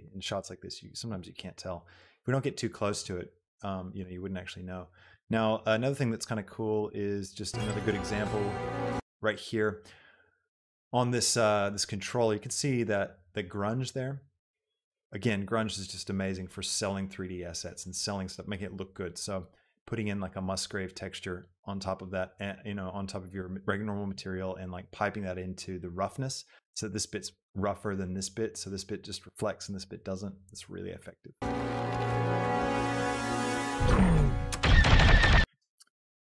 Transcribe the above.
In shots like this, sometimes you can't tell. If we don't get too close to it, you know, you wouldn't actually know. Now, another thing that's kind of cool is just another good example right here on this this controller. You can see that the grunge there. Again, grunge is just amazing for selling 3D assets and selling stuff, making it look good. So putting in like a Musgrave texture on top of that, you know, on top of your regular normal material, and like piping that into the roughness. So this bit's rougher than this bit. So this bit just reflects and this bit doesn't. It's really effective.